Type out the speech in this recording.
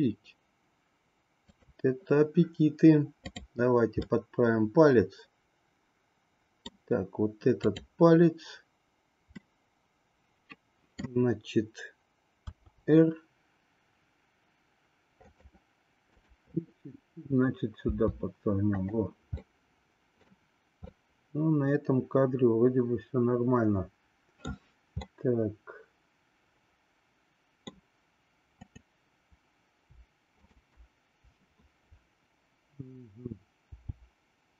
пить. Это аппетиты. Давайте подправим палец. Так, вот этот палец. Значит, R. Значит, сюда подсогнем. Вот. Ну, на этом кадре вроде бы все нормально. Так.